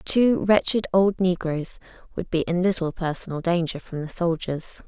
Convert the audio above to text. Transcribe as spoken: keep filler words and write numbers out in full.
Two wretched old negroes would be in little personal danger from the soldiers.